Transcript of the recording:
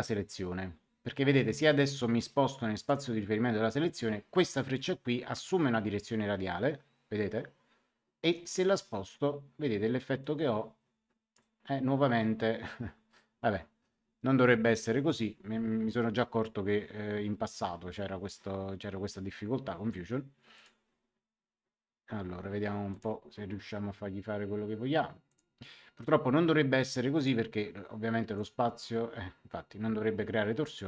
selezione, perché vedete, se adesso mi sposto nel spazio di riferimento della selezione, questa freccia qui assume una direzione radiale, vedete? E se la sposto, vedete, l'effetto che ho è nuovamente vabbè, non dovrebbe essere così, mi sono già accorto che in passato c'era questa difficoltà, confusion. Allora, vediamo un po' se riusciamo a fargli fare quello che vogliamo. Purtroppo non dovrebbe essere così, perché ovviamente lo spazio, infatti non dovrebbe creare torsione.